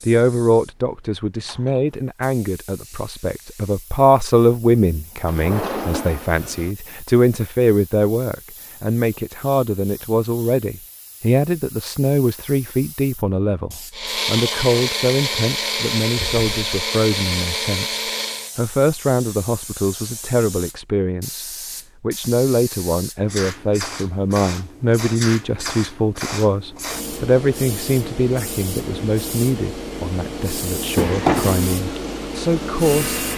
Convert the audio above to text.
The overwrought doctors were dismayed and angered at the prospect of a parcel of women coming, as they fancied, to interfere with their work, and make it harder than it was already. He added that the snow was 3 feet deep on a level, and the cold so intense that many soldiers were frozen in their tents. Her first round of the hospitals was a terrible experience, which no later one ever effaced from her mind. Nobody knew just whose fault it was, but everything seemed to be lacking that was most needed on that desolate shore of the Crimea. So coarse